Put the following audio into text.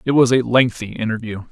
It was a lengthy interview.